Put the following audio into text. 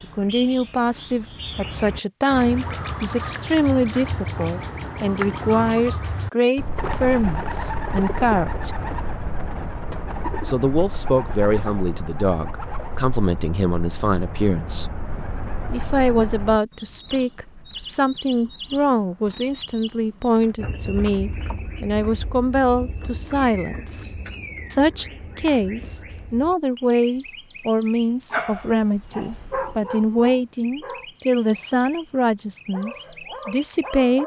To continue passive at such a time is extremely difficult and requires great firmness and courage. So the wolf spoke very humbly to the dog, complimenting him on his fine appearance. If I was about to speak, something wrong was instantly pointed to me, and I was compelled to silence. In such case, no other way or means of remedy, but in waiting till the sun of righteousness dissipate